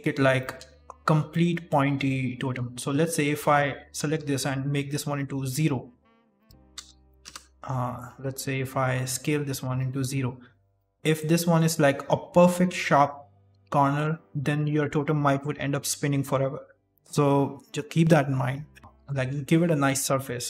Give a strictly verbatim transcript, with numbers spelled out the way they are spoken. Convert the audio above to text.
it like complete pointy totem. So let's say if I select this and make this one into zero, uh, let's say if I scale this one into zero, if this one is like a perfect sharp corner, then your totem might would end up spinning forever. So just keep that in mind, like give it a nice surface.